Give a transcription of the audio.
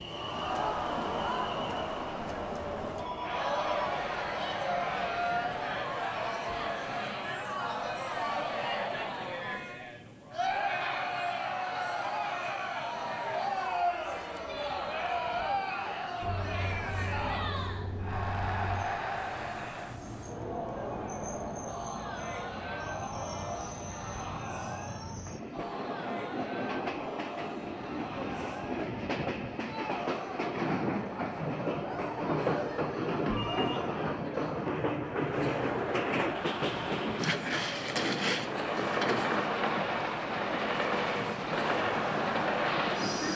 (no speech)